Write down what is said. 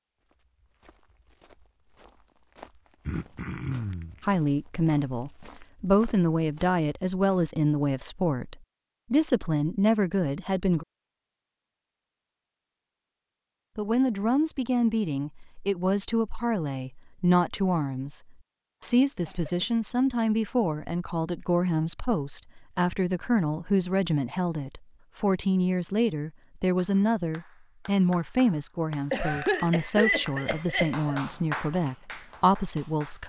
Highly commendable, both in the way of diet as well as in the way of sport. Discipline, never good, had been. But when the drums began beating, it was to a parley, not to arms. Seized this position some time before and called it Gorham's Post, after the colonel whose regiment held it. 14 years later there was another and more famous Gorham's Post on the south shore of the St. Lawrence near Quebec, opposite Wolfe's Cove.